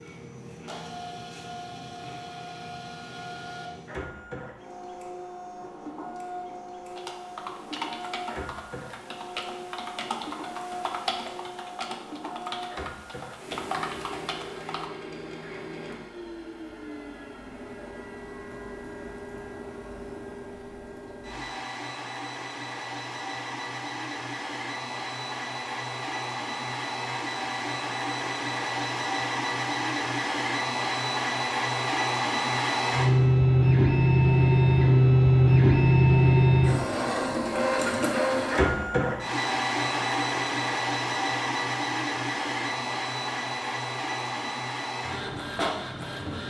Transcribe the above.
(no speech)